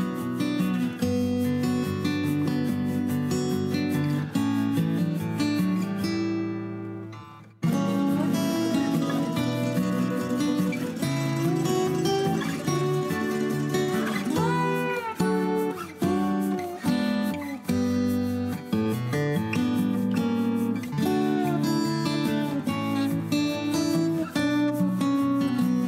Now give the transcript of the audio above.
(no speech)